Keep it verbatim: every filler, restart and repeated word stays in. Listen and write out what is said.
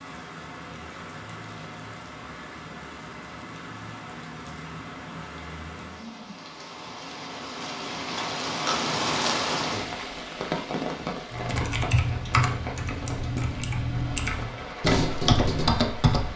(no speech)